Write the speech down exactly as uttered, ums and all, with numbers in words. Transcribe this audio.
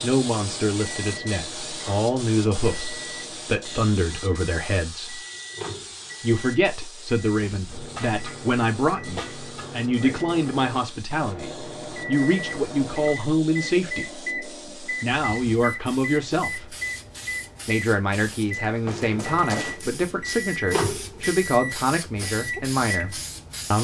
No monster lifted its neck. All knew the hoofs that thundered over their heads. "You forget," said the raven, "that when I brought you, and you declined my hospitality, you reached what you call home in safety. Now you are come of yourself." Major and minor keys having the same tonic, but different signatures, should be called tonic major and minor.